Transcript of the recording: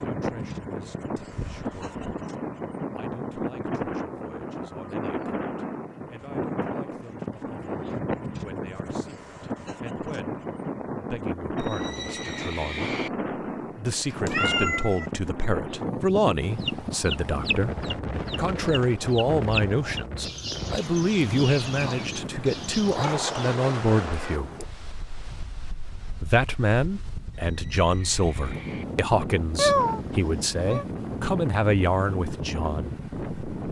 entrenched in his contemptuous world. I don't like treasure voyages on any account, and I don't like them above all when they are secret, and when, begging your pardon, Mr. Trelawney, the secret has been told to the parrot. Trelawney, said the doctor, contrary to all my notions, I believe you have managed to get 2 honest men on board with you. That man and John Silver. Hawkins, he would say, come and have a yarn with John.